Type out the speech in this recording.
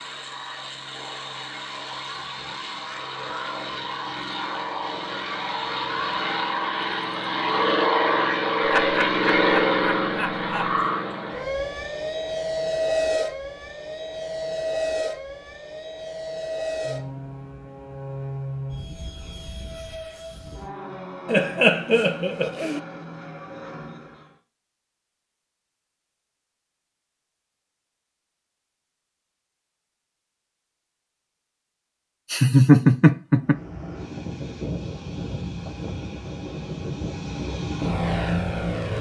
(no speech)